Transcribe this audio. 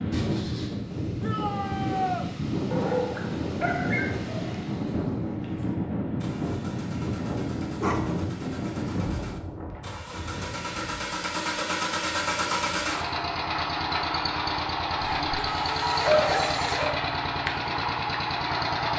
(no speech)